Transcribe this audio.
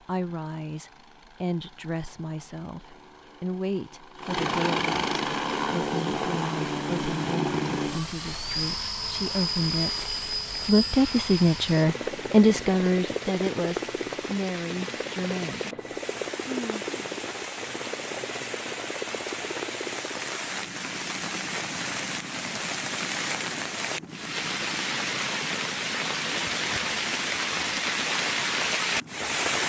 I rise and dress myself and wait for the daylight. Looking out over London into the street. She opened it, looked at the signature, and discovered that it was Mary Germain.